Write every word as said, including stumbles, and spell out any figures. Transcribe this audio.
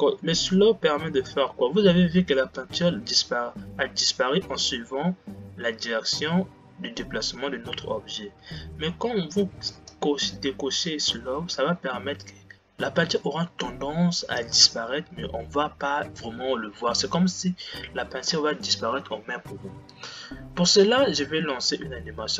Mais cela permet de faire quoi? Vous avez vu que la peinture disparaît, a disparu en suivant la direction de déplacement de notre objet. Mais quand vous décochez cela, ça va permettre que la peinture aura tendance à disparaître, mais on va pas vraiment le voir. C'est comme si la peinture va disparaître en même moment. Pour cela, je vais lancer une animation.